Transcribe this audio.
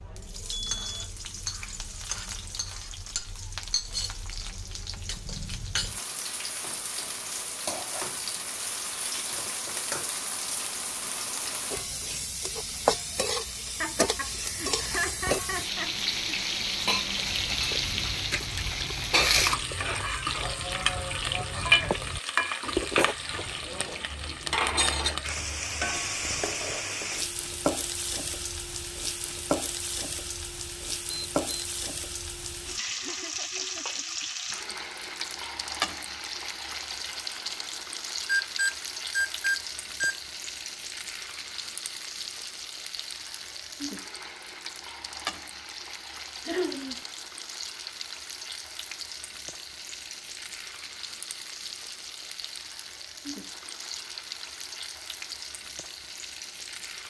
(no speech)